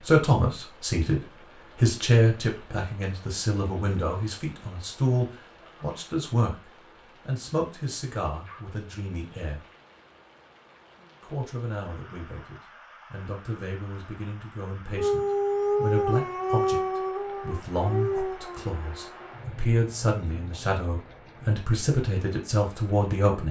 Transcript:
Sir Thomas, seated, his chair tipped back against the sill of a window, his feet on a stool, watched us work, and smoked his cigar with a dreamy air. 1/4 hour that we waited, and Dr. Weber was beginning to grow impatient, when a black object with long hooked claws appeared suddenly in the shadow and precipitated itself toward the opening.